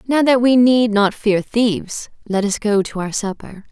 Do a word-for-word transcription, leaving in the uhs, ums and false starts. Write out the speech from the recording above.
Now that we need not fear thieves, let us go to our supper.